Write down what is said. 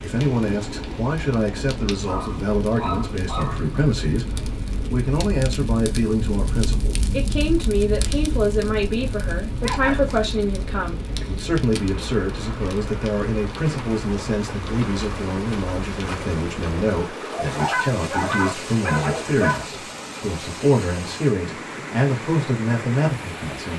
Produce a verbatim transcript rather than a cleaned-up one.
If anyone asks, why should I accept the results of valid arguments based on true premises, we can only answer by appealing to our principles. It came to me that painful as it might be for her, the time for questioning had come. It would certainly be absurd to suppose that there are innate principles in the sense that babies are born with knowledge of everything which men know, and which cannot be deduced from one's experience. Of course, of order and series, and a host of mathematical concepts